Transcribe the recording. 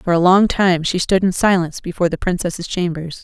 For a long time she stood in silence before the princess's chambers.